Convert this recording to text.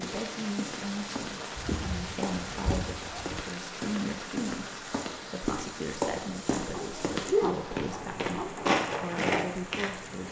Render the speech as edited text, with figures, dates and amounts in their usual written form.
definition and how the factors in between the particular segment that is probably stacking up or the report